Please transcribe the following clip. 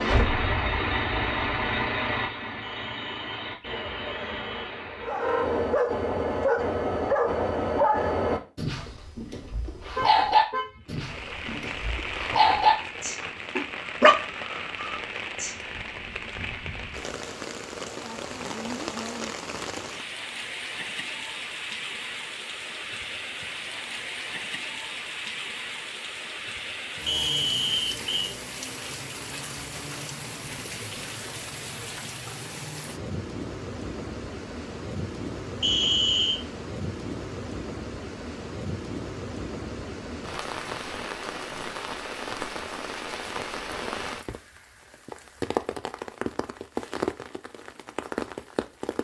(no speech)